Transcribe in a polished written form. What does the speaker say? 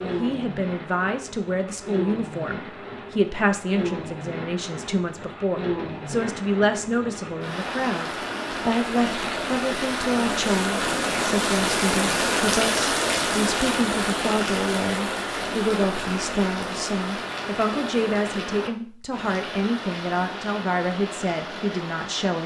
He had been advised to wear the school uniform. He had passed the entrance examinations 2 months before, so as to be less noticeable in the crowd. "I've left everything to our child," said the student, "for thus, in speaking to the Father alone, he would often style the Son." If Uncle Jabez had taken to heart anything that Aunt Elvira had said, he did not show it.